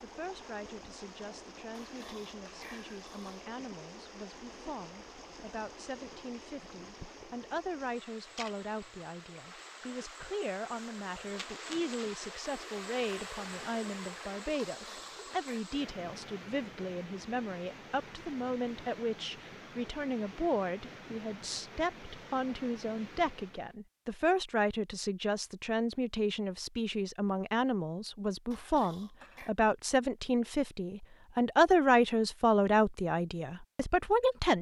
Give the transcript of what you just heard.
The first writer to suggest the transmutation of species among animals was Buffon, about 1750, and other writers followed out the idea. He was clear on the matter of the easily successful raid upon the island of Barbados. Every detail stood vividly in his memory, up to the moment at which, returning aboard, he had stepped onto his own deck again. The first writer to suggest the transmutation of species among animals was Buffon, about 1750, and other writers followed out the idea. With but one intent